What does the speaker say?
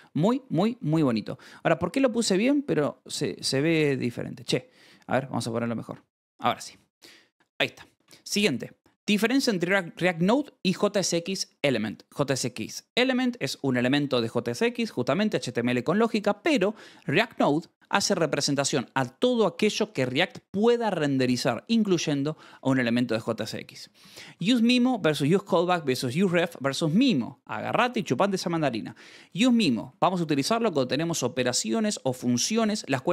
Muy, muy, muy bonito. Ahora, ¿por qué lo puse bien? Pero se ve diferente. Che, a ver, vamos a ponerlo mejor. Ahora sí. Ahí está. Siguiente. Diferencia entre React Node y JSX Element. JSX Element es un elemento de JSX, justamente HTML con lógica, pero React Node hace representación a todo aquello que React pueda renderizar, incluyendo a un elemento de JSX. UseMimo versus UseCallback versus UseRef versus Mimo. Agarrate y chupate esa mandarina. UseMimo, vamos a utilizarlo cuando tenemos operaciones o funciones las cuales